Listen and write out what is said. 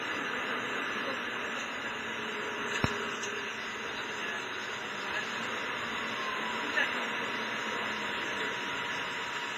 (no speech)